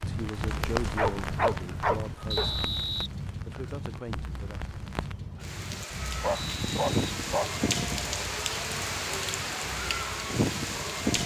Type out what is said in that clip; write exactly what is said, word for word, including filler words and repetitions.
He was a jovial, heavy broad host, but we got acquainted with that.